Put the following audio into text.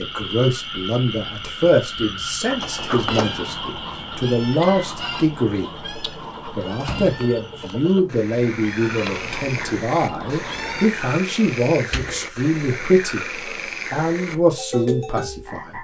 The gross blunder at first incensed his majesty to the last degree, but after he had viewed the lady with an attentive eye, he found she was extremely pretty, and was soon pacified.